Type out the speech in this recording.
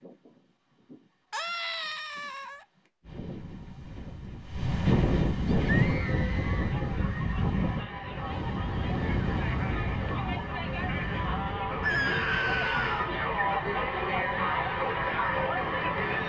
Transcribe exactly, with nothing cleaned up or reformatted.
(no speech)